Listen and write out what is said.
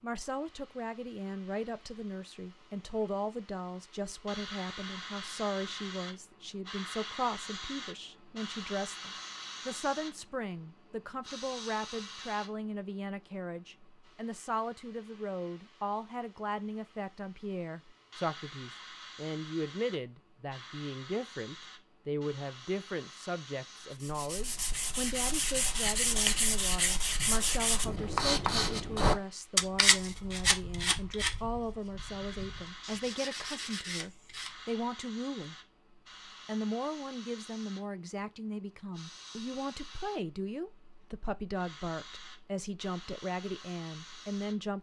Marcella took Raggedy Ann right up to the nursery and told all the dolls just what had happened and how sorry she was that she had been so cross and peevish when she dressed them. The southern spring, the comfortable, rapid traveling in a Vienna carriage, and the solitude of the road all had a gladdening effect on Pierre. Socrates, and you admitted that being different, they would have different subjects of knowledge? When Daddy fished Raggedy Ann from the water, Marcella hugged her so tightly to her breast the water ran from Raggedy Ann and dripped all over Marcella's apron. As they get accustomed to her, they want to rule her. And the more one gives them, the more exacting they become. You want to play, do you? The puppy dog barked as he jumped at Raggedy Ann and then jumped